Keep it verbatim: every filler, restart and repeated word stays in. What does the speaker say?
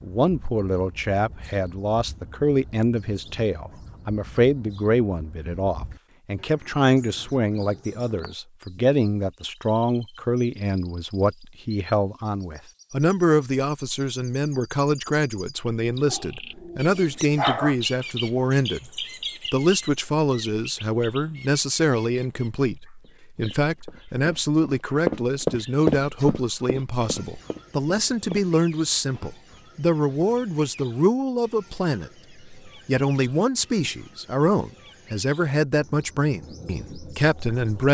One poor little chap had lost the curly end of his tail. I'm afraid the gray one bit it off, and kept trying to swing like the others, forgetting that the strong, curly end was what he held on with. A number of the officers and men were college graduates when they enlisted, and others gained degrees after the war ended. The list which follows is, however, necessarily incomplete. In fact, an absolutely correct list is no doubt hopelessly impossible. The lesson to be learned was simple. The reward was the rule of a planet. Yet only one species, our own, has ever had that much brain. Captain and